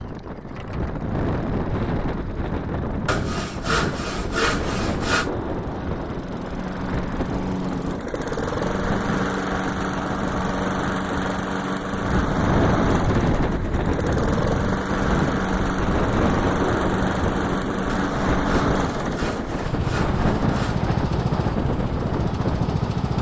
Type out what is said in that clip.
(no speech)